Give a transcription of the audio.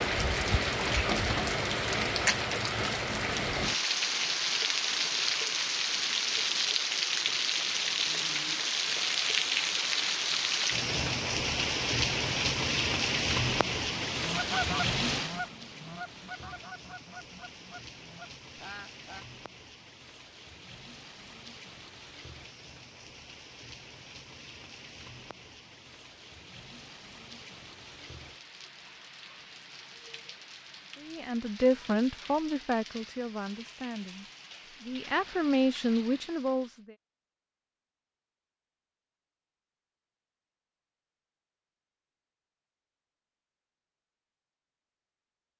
Free and different from the faculty of understanding. The affirmation which involves the